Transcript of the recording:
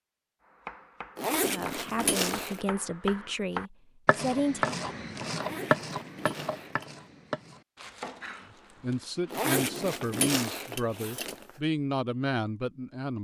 Tapping against a big tree, setting And sit and suffer means, brothers, being not a man but an animal.